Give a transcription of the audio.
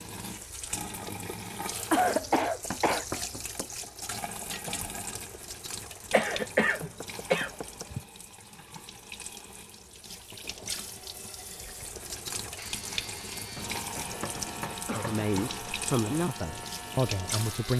Remains from another. Okay, and we're to bring